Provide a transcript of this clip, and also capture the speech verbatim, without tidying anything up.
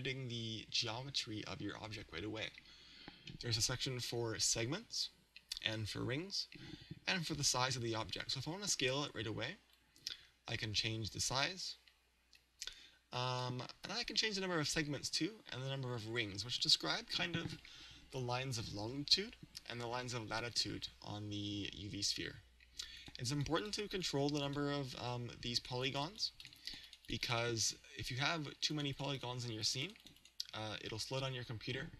editing the geometry of your object right away. There's a section for segments, and for rings, and for the size of the object. So if I want to scale it right away, I can change the size, um, and I can change the number of segments too, and the number of rings, which describe kind of the lines of longitude and the lines of latitude on the U V sphere. It's important to control the number of um, these polygons, because if you have too many polygons in your scene, uh, it'll slow down your computer